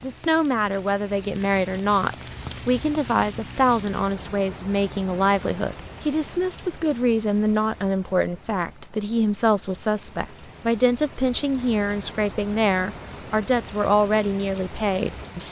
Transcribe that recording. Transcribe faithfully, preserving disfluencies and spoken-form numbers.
It's no matter whether they get married or not. We can devise a thousand honest ways of making a livelihood." He dismissed with good reason the not unimportant fact that he himself was suspect. By dint of pinching here and scraping there, our debts were already nearly paid.